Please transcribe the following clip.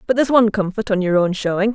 But there's one comfort on your own showing.